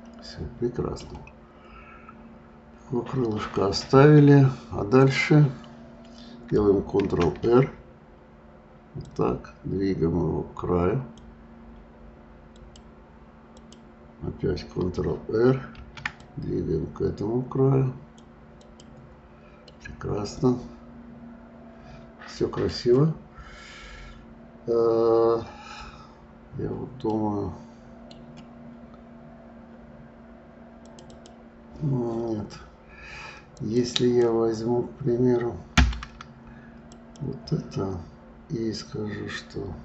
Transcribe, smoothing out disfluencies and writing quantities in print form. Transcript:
Все, прекрасно. Крылышко оставили. А дальше делаем Ctrl-R. Вот так. Двигаем его к краю. Опять Ctrl-R. Двигаем к этому краю. Прекрасно. Все красиво. Я вот думаю... Нет. Если я возьму, к примеру, вот это и скажу, что...